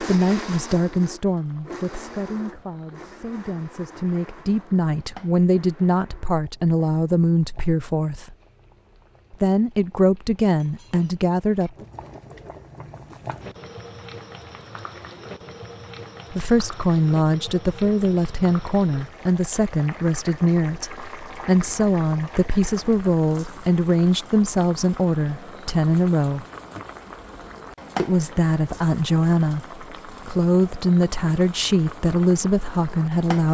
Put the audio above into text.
The night was dark and stormy, with scudding clouds so dense as to make deep night when they did not part and allow the moon to peer forth. Then it groped again and gathered up. The first coin lodged at the further left-hand corner, and the second rested near it. And so on, the pieces were rolled and arranged themselves in order, 10 in a row. It was that of Aunt Joanna, clothed in the tattered sheet that Elizabeth Hockin had allowed